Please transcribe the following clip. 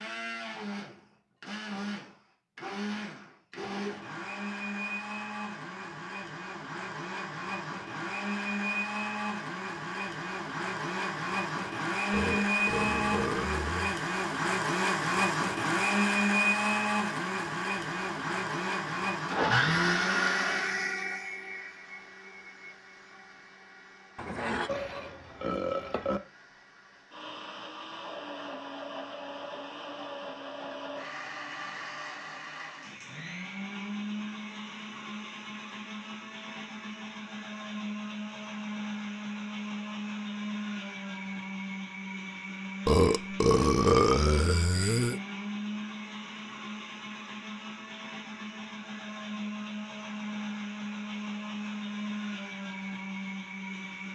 (no speech)